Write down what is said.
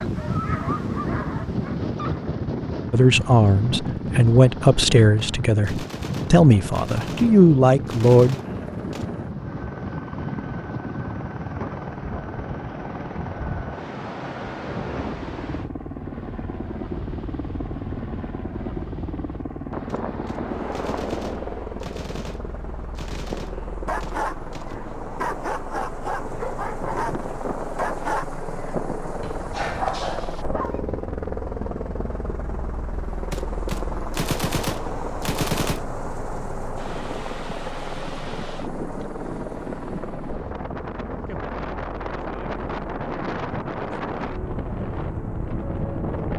Father's arms and went upstairs together. Tell me, Father, do you like Lord?